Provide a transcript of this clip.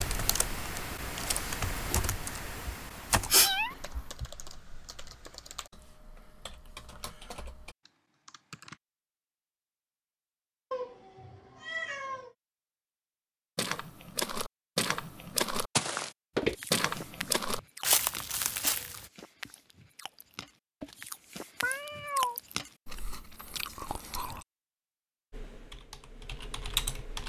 (no speech)